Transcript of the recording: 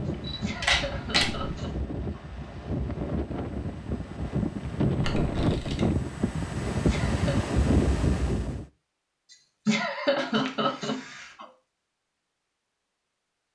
(no speech)